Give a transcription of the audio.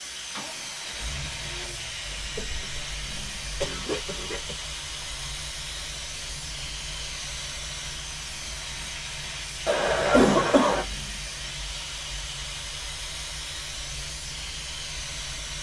(no speech)